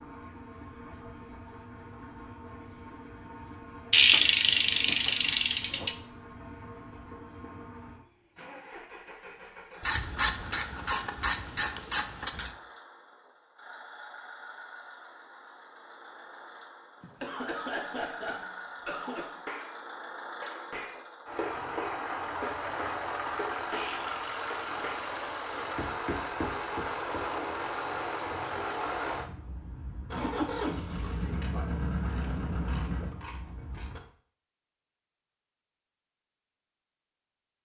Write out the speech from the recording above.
(no speech)